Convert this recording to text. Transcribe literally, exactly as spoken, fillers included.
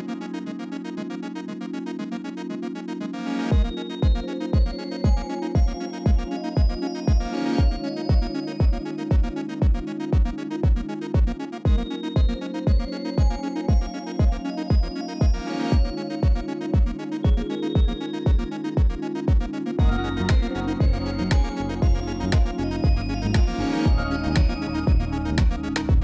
(no speech)